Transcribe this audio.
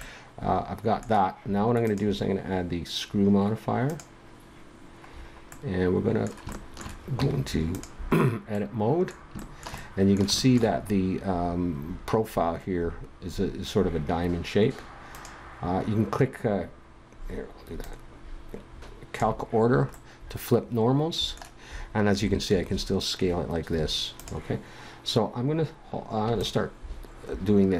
I've got that. Now what I'm going to do is I'm going to add the screw modifier, and we're going to go into edit mode, and you can see that the profile here is sort of a diamond shape. You can click here, I'll do that, calc order to flip normals, and as you can see I can still scale it like this. Okay, so I'm going to start doing this.